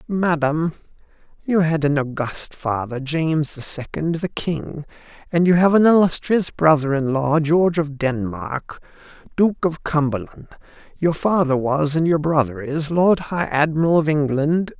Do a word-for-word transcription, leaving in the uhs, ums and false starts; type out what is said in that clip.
Madam, you had an august father, James the Second, the king, and you have an illustrious brother-in-law, George of Denmark, Duke of Cumberland. Your father was, and your brother is, Lord High Admiral of England,